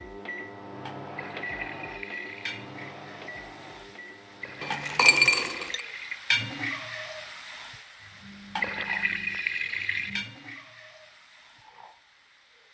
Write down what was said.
(no speech)